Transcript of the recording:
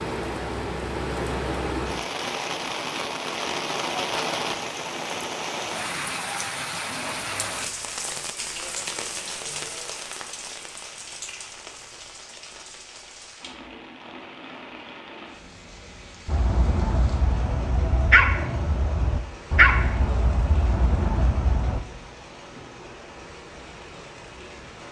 (no speech)